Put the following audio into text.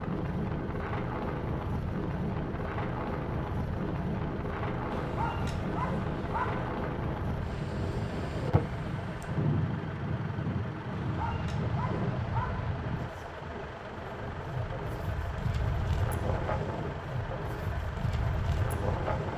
(no speech)